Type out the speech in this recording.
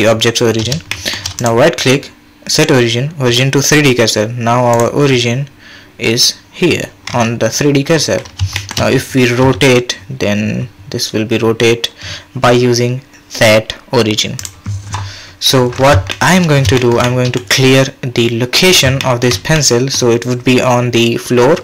object's origin. Now right click, set origin to 3D cursor. Now our origin is here on the 3D cursor. Now if we rotate, then this will be rotate by using that origin. So what I am going to do, I'm going to clear the location of this pencil so it would be on the floor.